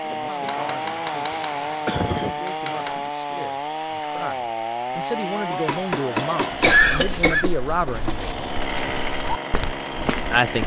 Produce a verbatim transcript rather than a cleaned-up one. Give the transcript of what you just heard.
So they gave him up to despair and cried. He said he wanted to go home to his mom and didn't want to be a robber anymore. I think